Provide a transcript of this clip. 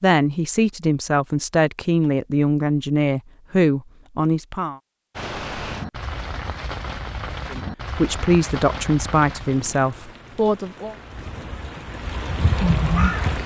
Then he seated himself and stared keenly at the young engineer, who, on his part, which pleased the doctor in spite of himself.